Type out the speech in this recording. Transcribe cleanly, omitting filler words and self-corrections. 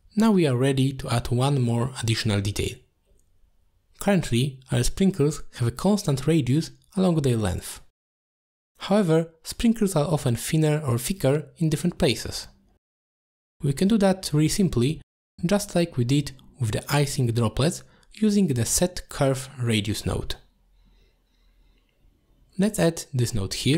Now we are ready to add one more additional detail. Currently, our sprinkles have a constant radius along their length. However, sprinkles are often thinner or thicker in different places. We can do that really simply, just like we did with the icing droplets, using the set curve radius node. Let's add this node here